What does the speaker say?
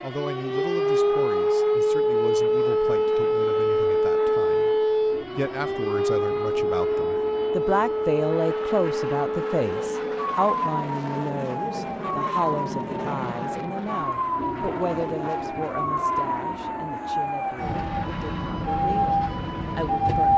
Although I knew little of these quarries, and certainly was in evil plight to take note of anything at that time, yet afterwards I learnt much about them. The black veil lay close about the face, outlining the nose, the hollows of the eyes, and the mouth, but whether the lips wore a moustache and the chin a beard, it did not reveal. I would